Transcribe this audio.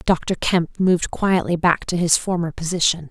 Dr. Kemp moved quietly back to his former position.